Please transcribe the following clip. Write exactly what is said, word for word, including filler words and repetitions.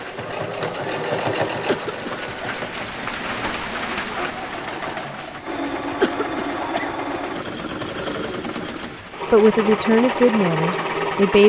But with the return of good manners, they bathed